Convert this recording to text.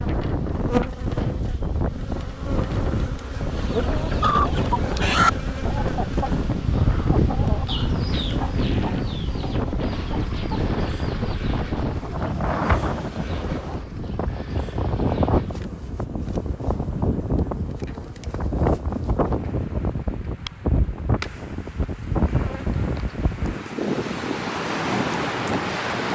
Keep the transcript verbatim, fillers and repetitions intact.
(no speech)